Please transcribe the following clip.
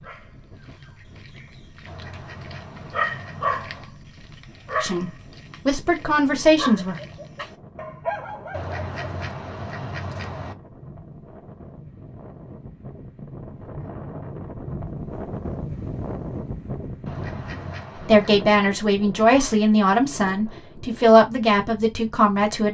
Whispered conversations were... Their gay banners waving joyously in the autumn sun to fill up the gap of the two comrades who had